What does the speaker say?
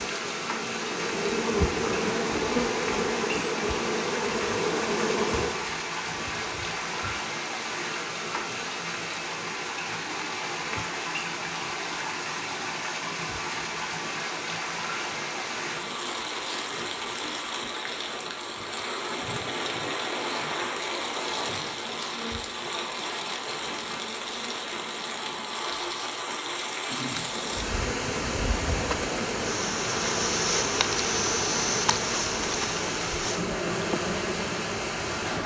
(no speech)